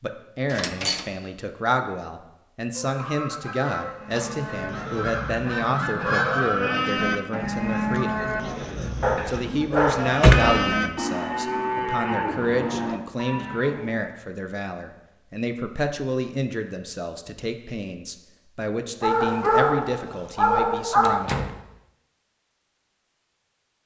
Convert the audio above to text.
But Aaron and his family took Raguel, and sung hymns to God, as to him who had been the author procurer of their deliverance and their freedom. So the Hebrews now valued themselves upon their courage, and claimed great merit for their valor, and they perpetually injured themselves to take pains, by which they deemed every difficulty might be surmounted.